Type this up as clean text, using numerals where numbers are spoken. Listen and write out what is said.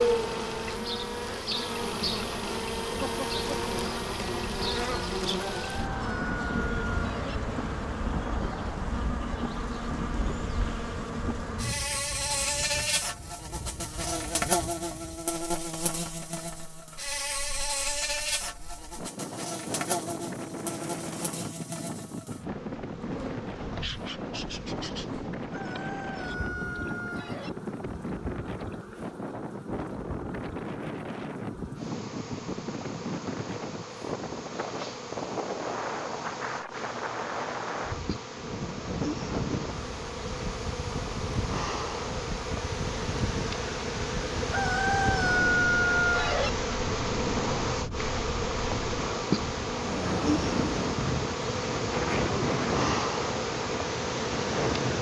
(no speech)